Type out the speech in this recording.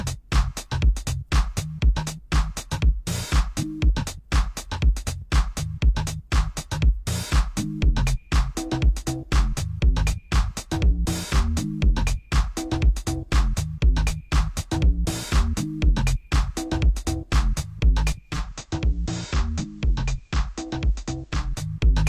(no speech)